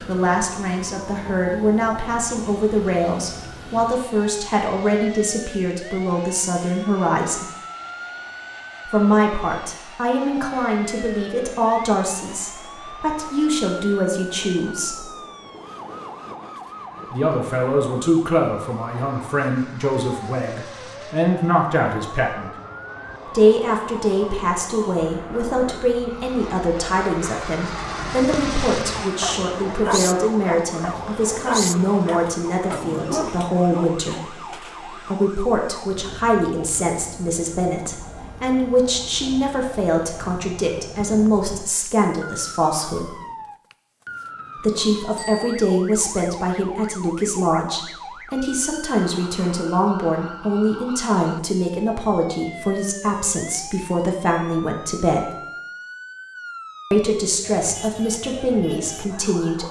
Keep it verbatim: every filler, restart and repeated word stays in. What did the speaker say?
The last ranks of the herd were now passing over the rails, while the first had already disappeared below the southern horizon. For my part, I am inclined to believe it all Darcy's, but you shall do as you choose. The other fellows were too clever for my young friend Joseph Wegg, and knocked out his patent. Day after day passed away without bringing any other tidings of him than the report which shortly prevailed in Meryton of his coming no more to Netherfield the whole winter. A report which highly incensed Missus Bennet, and which she never failed to contradict as a most scandalous falsehood. The chief of every day was spent by him at Lucas Lodge, and he sometimes returned to Longbourn only in time to make an apology for his absence before the family went to bed. The greater distress of Mister Bingley's continued